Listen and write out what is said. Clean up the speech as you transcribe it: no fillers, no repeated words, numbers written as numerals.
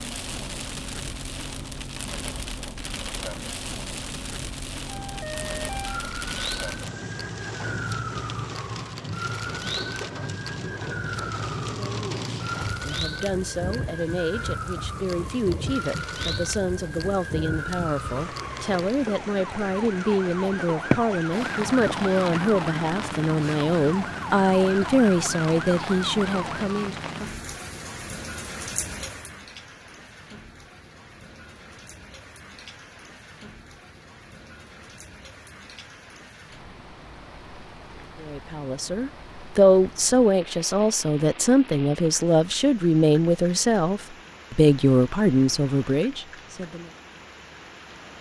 Done so at an age at which very few achieve it, but the sons of the wealthy and the powerful. Tell her that my pride in being a member of Parliament is much more on her behalf than on my own. I am very sorry that he should have come in. Palliser, though so anxious also that something of his love should remain with herself. "Beg your pardon, Silverbridge," said the man.